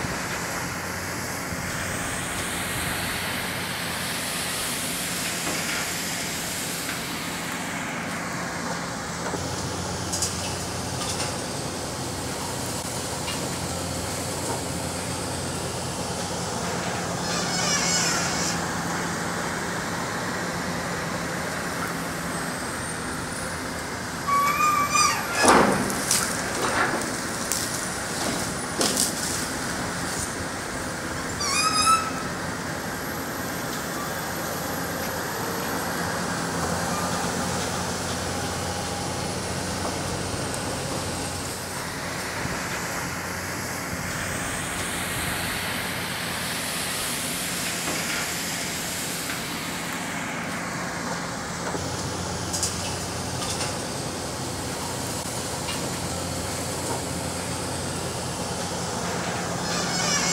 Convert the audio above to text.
(no speech)